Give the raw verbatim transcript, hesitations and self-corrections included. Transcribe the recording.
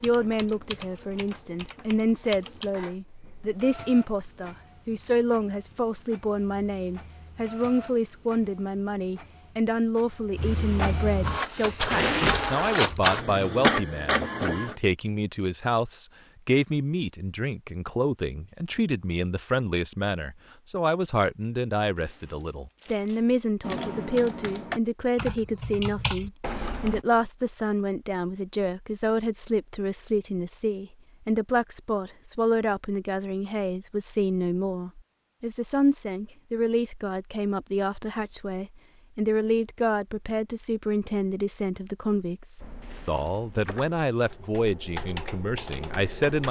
The old man looked at her for an instant, and then said slowly: "That this impostor, who so long has falsely borne my name, has wrongfully squandered my money, and unlawfully eaten my bread, shall crack." Now I was bought by a wealthy man, who, taking me to his house, gave me meat and drink and clothing, and treated me in the friendliest manner. So I was heartened, and I rested a little. Then the Mizentop was appealed to, and declared that he could see nothing, and at last the sun went down with a jerk as though it had slipped through a slit in the sea, and the black spot, swallowed up in the gathering haze, was seen no more. As the sun sank, the relief guard came up the after hatchway, and the relieved guard prepared to superintend the descent of the convicts. All that when I left voyaging and commercing, I said in